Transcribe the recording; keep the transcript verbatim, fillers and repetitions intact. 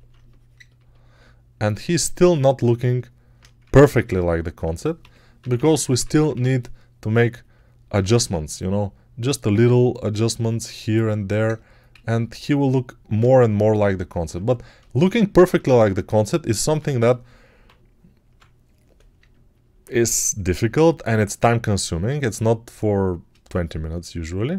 And he's still not looking perfectly like the concept, because we still need to make adjustments, you know, just a little adjustments here and there, and he will look more and more like the concept. But looking perfectly like the concept is something that is difficult and it's time consuming. It's not for twenty minutes usually.